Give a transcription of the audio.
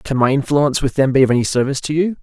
Can my influence with them be of any service to you?